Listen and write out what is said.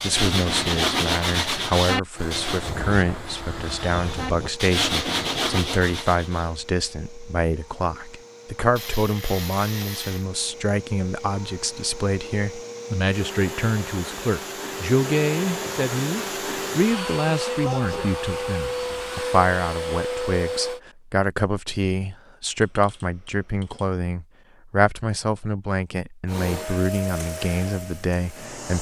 This was no serious matter. However, for the swift current swept us down to Bug Station, some 35 miles distant, by 8 o'clock. The carved totem pole monuments are the most striking of the objects displayed here. The magistrate turned to his clerk. "Joguet," said he, "read the last remark you took then." A fire out of wet twigs. Got a cup of tea, stripped off my dripping clothing, wrapped myself in a blanket, and lay brooding on the gains of the day and